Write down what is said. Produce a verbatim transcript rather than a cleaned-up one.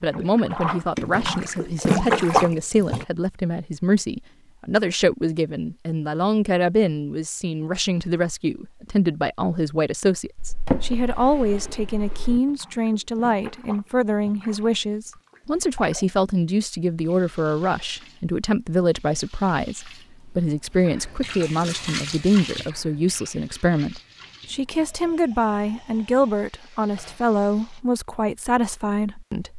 But at the moment when he thought the rashness of his impetuous young assailant had left him at his mercy, another shout was given, and La Longue Carabine was seen rushing to the rescue, attended by all his white associates. She had always taken a keen, strange delight in furthering his wishes. Once or twice he felt induced to give the order for a rush, and to attempt the village by surprise, but his experience quickly admonished him of the danger of so useless an experiment. She kissed him goodbye, and Gilbert, honest fellow, was quite satisfied.